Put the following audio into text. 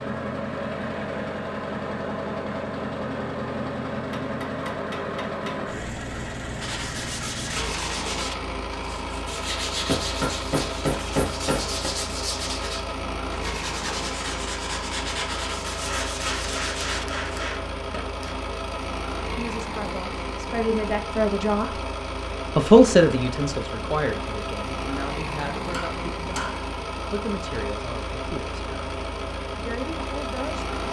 Spreading the deck for the draw. A full set of the utensils required for the game can now be had for about $50. Put the materials on the computer. You're able to hold those?